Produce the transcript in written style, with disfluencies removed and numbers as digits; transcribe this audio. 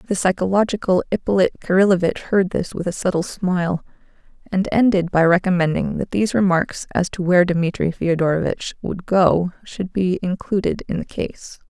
The psychological Ippolit Kirillovich heard this with a subtle smile, and ended by recommending that these remarks as to where Dmitri Fyodorovich would go should be included in the case.